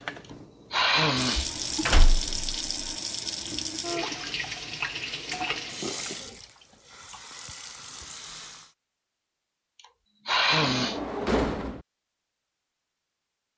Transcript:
(no speech)